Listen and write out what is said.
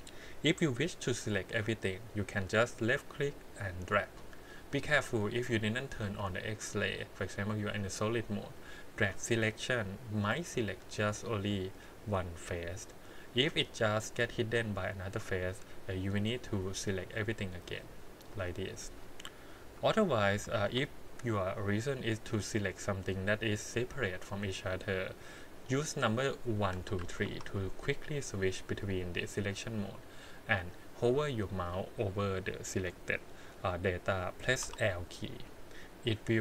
If you wish to select everything, you can just left click and drag. Be careful if you didn't turn on the X-ray. For example, you are in the solid mode. Drag selection might select just only one face. If it just gets hidden by another face, you will need to select everything again, like this. Otherwise, if your reason is to select something that is separate from each other, use number 1, 2, 3 to quickly switch between the selection mode and hover your mouse over the selected data. Press L key. It will